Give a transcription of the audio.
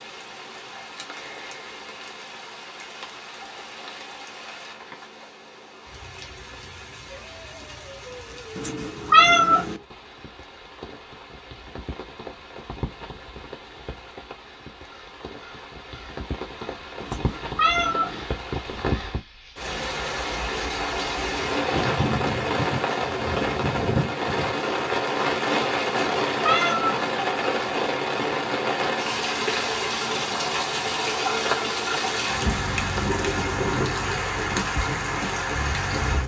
(no speech)